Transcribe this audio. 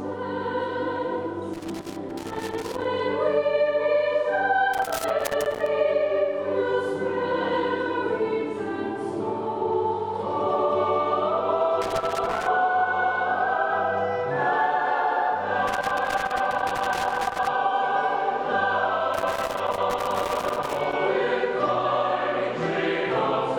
(no speech)